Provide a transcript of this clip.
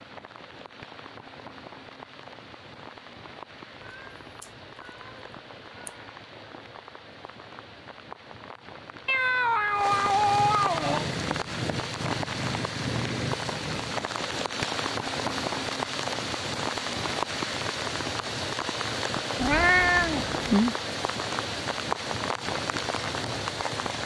(no speech)